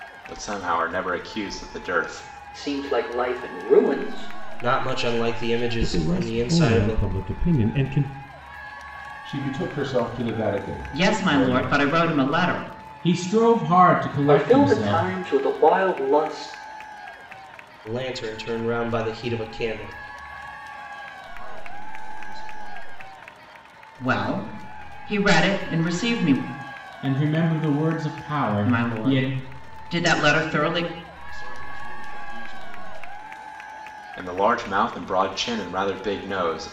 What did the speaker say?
but somehow are never accused of the dearth. Seems like life in ruins. Not much unlike the images on the inside of the public opinion, and she betook herself to the Vatican. Yes, my lord, but I wrote him a letter. He strove hard to collect himself. I filled the times with a wild lust. The lantern turned round by the heat of a candle. Well, he read it and received me. And remembered the words of power. My lord. Did that letter thoroughly... And the large mouth and broad chin and rather big nose